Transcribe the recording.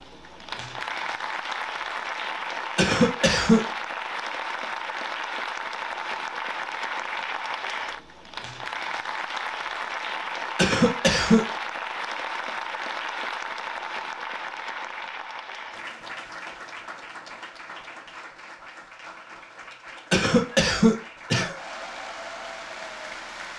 (no speech)